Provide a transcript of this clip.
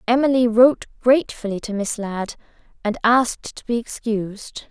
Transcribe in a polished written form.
Emily wrote gratefully to Miss Ladd and asked to be excused.